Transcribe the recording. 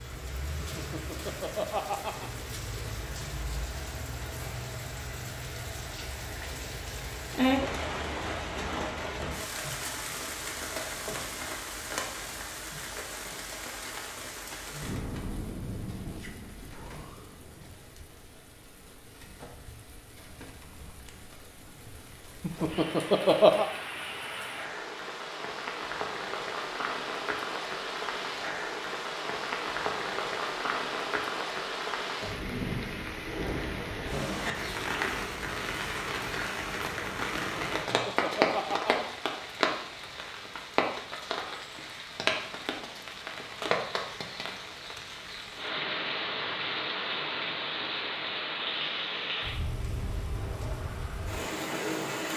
(no speech)